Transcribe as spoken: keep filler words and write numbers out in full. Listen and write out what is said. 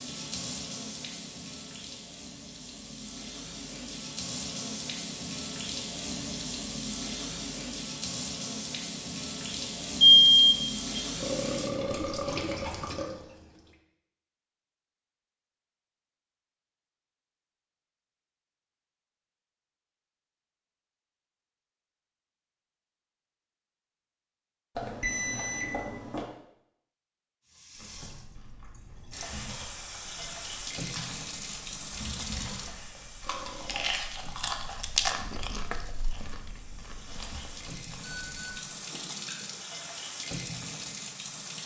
(no speech)